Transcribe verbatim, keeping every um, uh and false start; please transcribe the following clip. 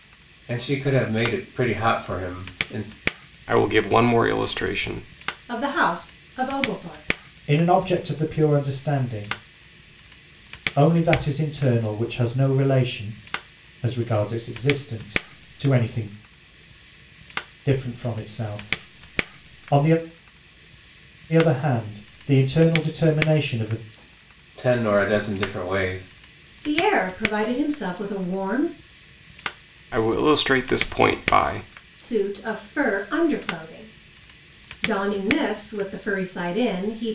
And she could have made it pretty hot for him. And I will give one more illustration. Of the house of Oglethorpe. In an object of the pure understanding, only that is internal which has no relation, as regards its existence, to anything different from itself. On the, the other hand, the internal determination of a ten or a dozen different ways. The air provided himself with a warm, I will illustrate this point by suit of fur underclothing. Donning this with the furry side in, he